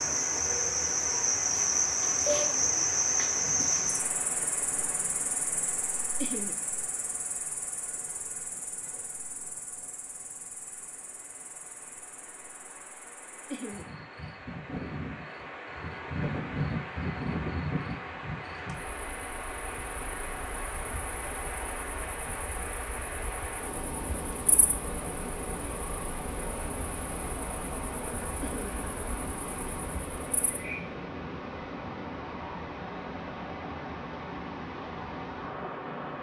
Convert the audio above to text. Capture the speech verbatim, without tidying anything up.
(no speech)